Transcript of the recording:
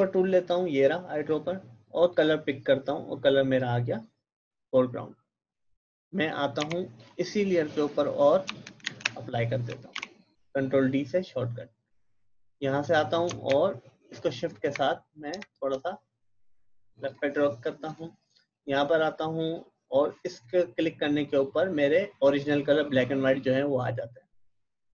Tool लेता हूँ, ये रहा आई ड्रॉपर, और कलर पिक करता हूँ और कलर मेरा आ गया फोरग्राउंड। मैं आता हूँ इसी लेयर के ऊपर और अप्लाई कर देता हूँ, कंट्रोल डी से शॉर्टकट। यहाँ से आता हूँ और इसको शिफ्ट के साथ मैं थोड़ा सा लेफ्ट पे ड्रॉप करता हूँ। यहाँ पर आता हूँ और इसके क्लिक करने के ऊपर मेरे original colour black and white जो है वो आ जाते हैं।